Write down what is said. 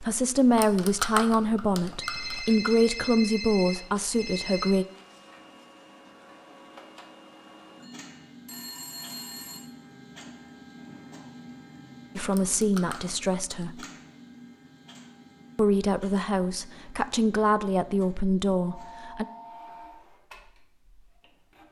Her sister Mary was tying on her bonnet in great clumsy bows as suited her great. From a scene that distressed her. Hurried out of the house, catching gladly at the open door,